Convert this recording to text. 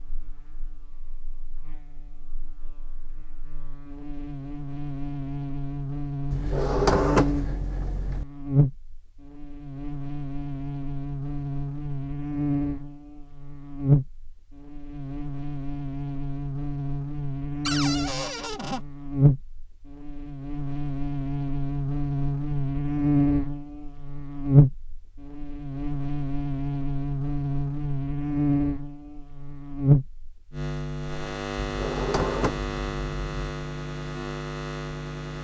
(no speech)